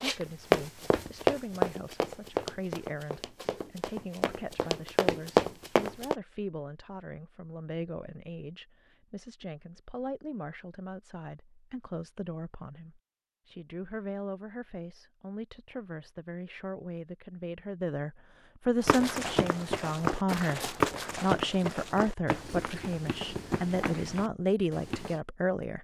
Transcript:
Goodness me, disturbing my house with such a crazy errand, and taking Orchette by the shoulders, he was rather feeble and tottering from lumbago and age. Mrs. Jenkins politely marshalled him outside, and closed the door upon him. She drew her veil over her face, only to traverse the very short way that conveyed her thither, for the sense of shame was strong upon her. Not shame for Arthur, but for Hamish, and that it is not ladylike to get up earlier.